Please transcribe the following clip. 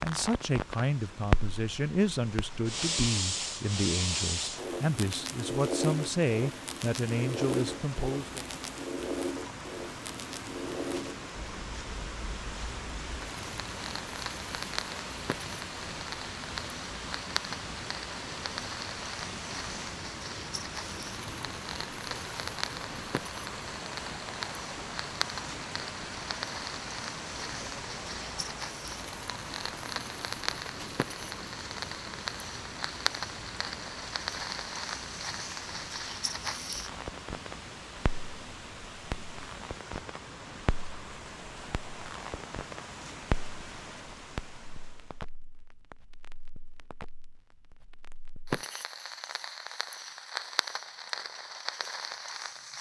And such a kind of composition is understood to be in the angels. And this is what some say, that an angel is composed of.